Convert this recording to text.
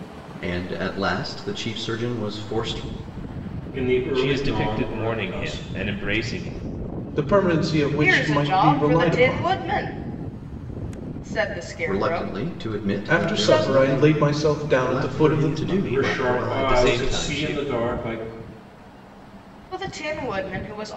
And at last, the chief surgeon was forced. She is depicted mourning him and embracing him. The permanency of which might be relied upon, said the Scarecrow. Reluctantly to admit. After supper, I laid myself down at the foot of the tree. At the same time, with the Tin Woodman, who was